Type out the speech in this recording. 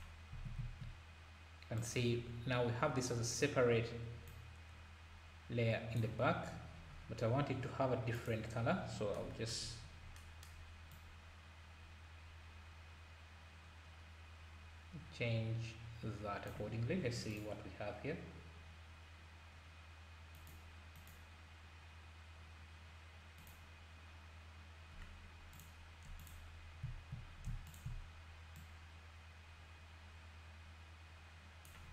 You can see now we have this as a separate layer in the back, but I want it to have a different color, so I'll just change that accordingly. Let's see what we have here.